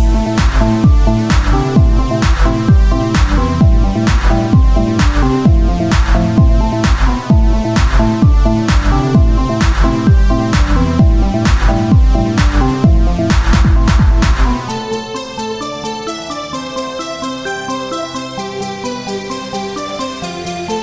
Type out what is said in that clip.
(no speech)